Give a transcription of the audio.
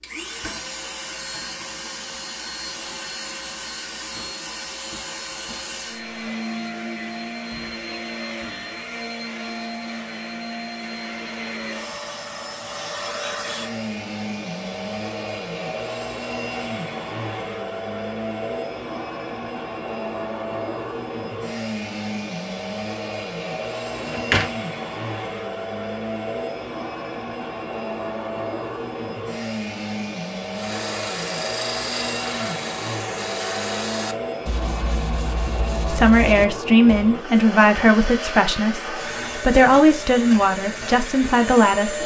Summer airs stream in and revive her with its freshness, but they're always stood in water just inside the lattice